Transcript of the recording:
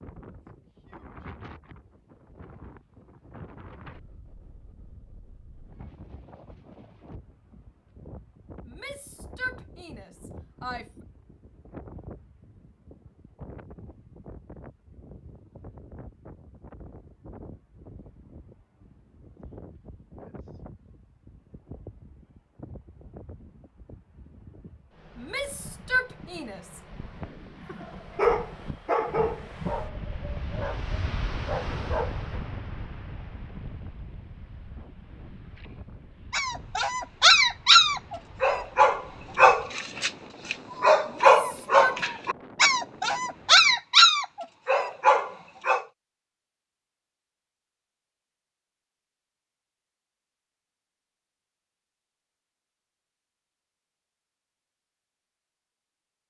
Mr. Penis, Mr. Penis.